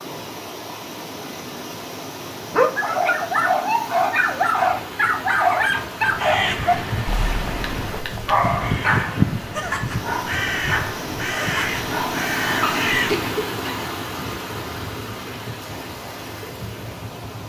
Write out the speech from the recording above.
(no speech)